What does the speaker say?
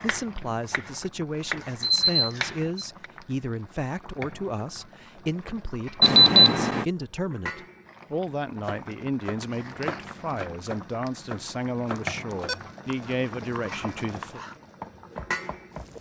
This implies that the situation as it stands is, either in fact or to us, incomplete and hence indeterminate. All that night the Indians made great fires and danced and sang along the shore. He gave a direction to the